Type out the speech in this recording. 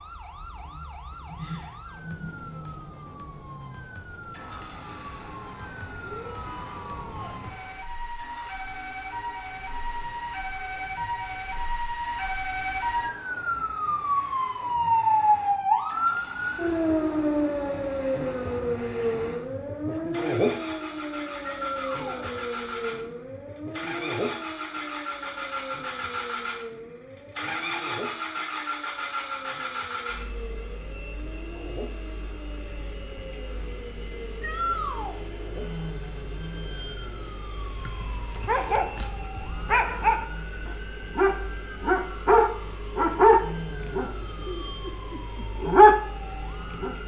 (no speech)